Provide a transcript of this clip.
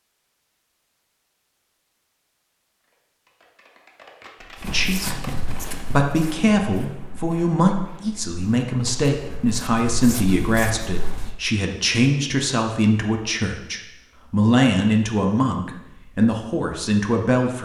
Cheese. But be careful, for you might easily make a mistake. As Hyacinthia grasped it, she had changed herself into a church, Milan into a monk, and the horse into a belfry.